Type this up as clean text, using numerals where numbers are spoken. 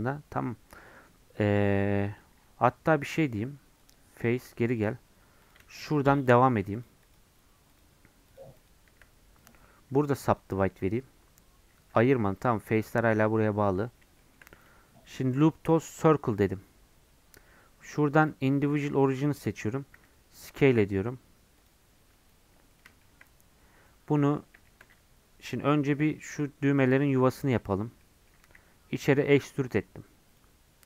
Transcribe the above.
Tamam. Hatta bir şey diyeyim. Face geri gel. Şuradan devam edeyim. Burada subdivide vereyim. Ayırma. Tamam. Face'ler hala buraya bağlı. Şimdi loop toss circle dedim. Şuradan individual origin'ı seçiyorum. Scale ediyorum. Bunu şimdi önce bir şu düğmelerin yuvasını yapalım. İçeri extrude ettim.